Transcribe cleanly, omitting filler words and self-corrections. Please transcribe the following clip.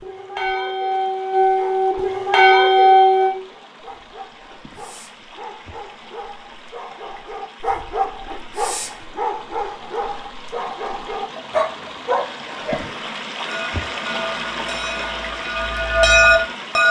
(no speech)